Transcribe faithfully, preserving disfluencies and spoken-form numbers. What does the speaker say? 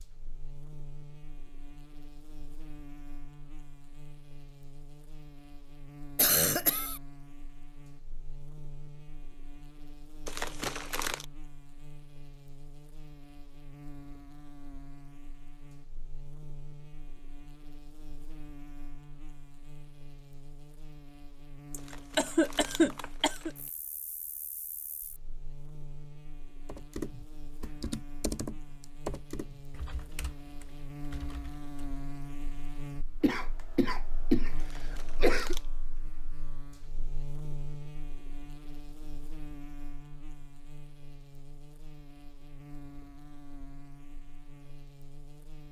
(no speech)